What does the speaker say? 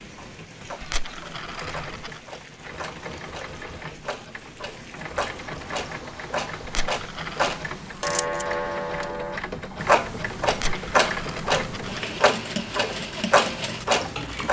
(no speech)